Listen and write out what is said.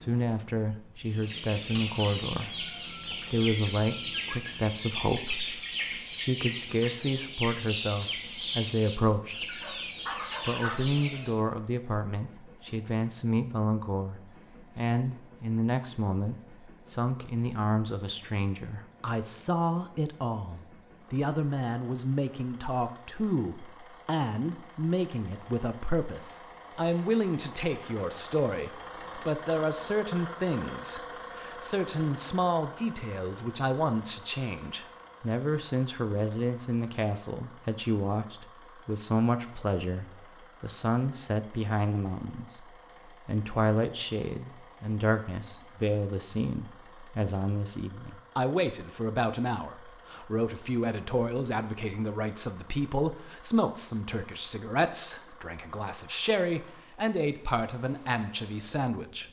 Soon after, she heard steps in the corridor. There was a light, quick steps of Hope. She could scarcely support herself as they approached. But opening the door of the apartment, she advanced to meet Valancourt, and, in the next moment, sunk in the arms of a stranger. I saw it all. The other man was making talk too, and making it with a purpose. I am willing to take your story, but there are certain things, certain small details which I want to change. Never since her residence in the castle had she watched, with so much pleasure, the sun set behind the mountains, and twilight shade and darkness veil the scene, as on this evening. I waited for about an hour, wrote a few editorials advocating the rights of the people, smoked some Turkish cigarettes, drank a glass of sherry, and ate part of an anchovy sandwich.